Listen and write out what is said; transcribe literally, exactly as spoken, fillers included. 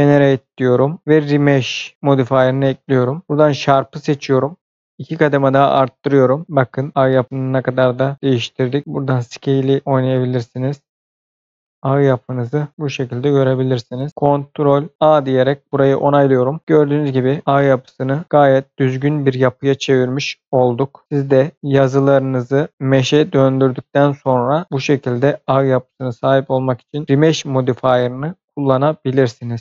Generate diyorum ve Remesh modifier'ını ekliyorum. Buradan Sharp'ı seçiyorum. İki kademe daha arttırıyorum. Bakın ağ yapını ne kadar da değiştirdik. Buradan Scale'i oynayabilirsiniz. Ağ yapınızı bu şekilde görebilirsiniz. Ctrl A diyerek burayı onaylıyorum. Gördüğünüz gibi ağ yapısını gayet düzgün bir yapıya çevirmiş olduk. Siz de yazılarınızı mesh'e döndürdükten sonra bu şekilde ağ yapısına sahip olmak için Remesh modifier'ını kullanabilirsiniz.